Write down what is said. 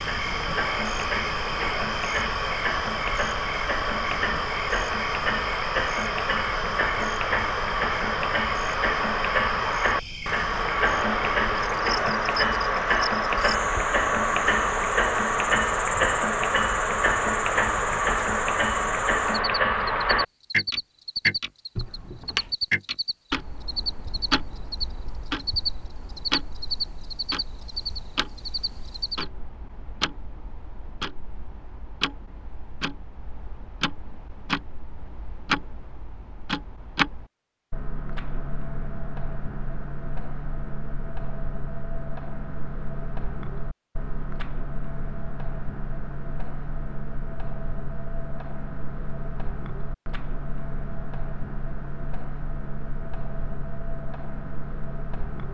(no speech)